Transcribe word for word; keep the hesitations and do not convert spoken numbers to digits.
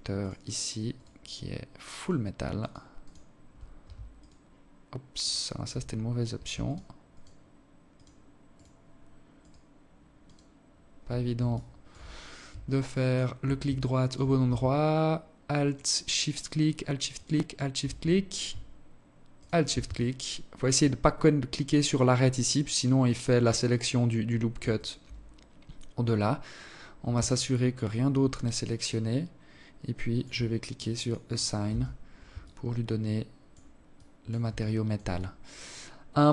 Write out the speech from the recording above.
ici qui est full métal. Oups, alors ça c'était une mauvaise option. Pas évident de faire le clic droite au bon endroit. Alt, Shift, clic, Alt, Shift, clic, Alt, Shift, clic, Alt, Shift, clic. Il faut essayer de ne pas cliquer sur l'arrêt ici, sinon il fait la sélection du, du loop cut au-delà. On va s'assurer que rien d'autre n'est sélectionné. Et puis je vais cliquer sur Assign pour lui donner le matériau métal.